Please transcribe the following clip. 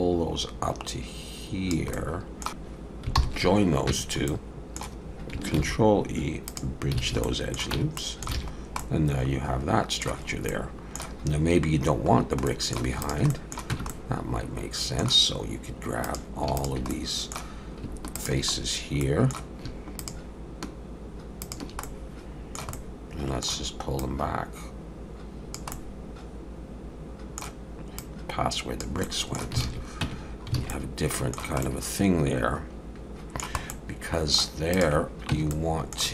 pull those up to here, join those two, Control E, bridge those edge loops, and now you have that structure there. Now maybe you don't want the bricks in behind. That might make sense, so you could grab all of these faces here, and let's just pull them back past where the bricks went. You have a different kind of a thing there, because there you want